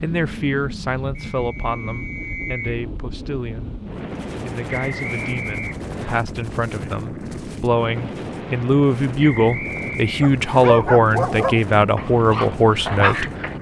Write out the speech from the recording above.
In their fear, silence fell upon them, and a postilion, in the guise of a demon, passed in front of them, blowing, in lieu of a bugle, a huge hollow horn that gave out a horrible hoarse note.